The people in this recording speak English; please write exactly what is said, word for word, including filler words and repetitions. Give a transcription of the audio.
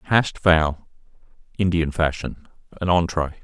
Hashed fowl, Indian fashion, an entree.